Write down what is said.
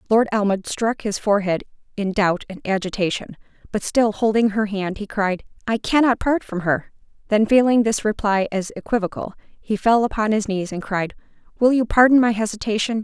Lord Elmwood struck his forehead in doubt and agitation, but still holding her hand, he cried, "I cannot part from her." Then, feeling this reply as equivocal, he fell upon his knees and cried, "Will you pardon my hesitation?